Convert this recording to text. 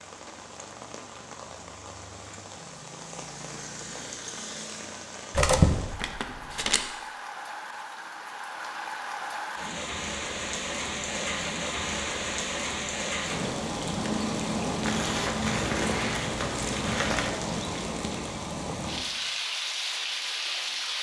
(no speech)